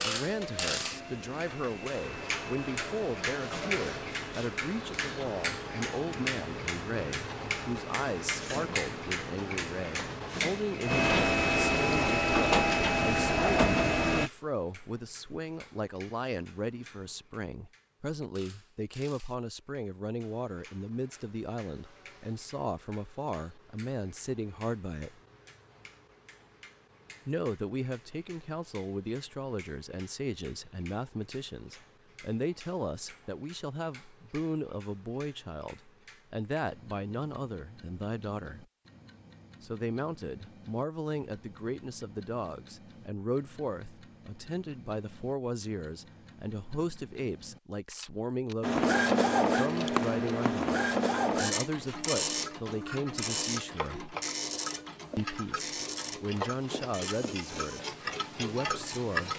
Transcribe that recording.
I ran to her to drive her away, when behold there appeared, at a breach of the wall, an old man in gray, whose eyes sparkled with angry ray, holding in his hand a stone and crow, and swinging to and fro with a swing like a lion ready for a spring. Presently they came upon a spring of running water in the midst of the island, and saw from afar a man sitting hard by it. Know that we have taken counsel with the astrologers and sages and mathematicians, and they tell us that we shall have boon of a boy child, and that by none other than thy daughter. So they mounted, marveling at the greatness of the dogs, and rode forth, attended by the 4 Wazirs, and a host of apes like swarming locusts, some riding on dogs, and others afoot, till they came to the seashore. In peace. When Janshah read these words, he wept sore,